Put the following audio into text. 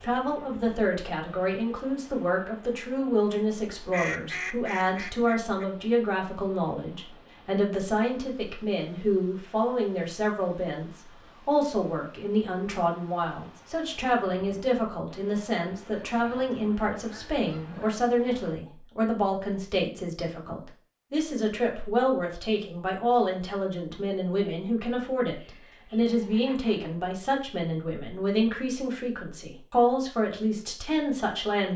Travel of the third category includes the work of the true wilderness explorers who add to our sum of geographical knowledge, and of the scientific men who, following their several bents, also work in the untrodden wilds. Such traveling is difficult in the sense that traveling in parts of Spain or southern Italy or the Balkan States is difficult. This is a trip well worth taking by all intelligent men and women who can afford it, and it is being taken by such men and women with increasing frequency. Calls for at least 10 such land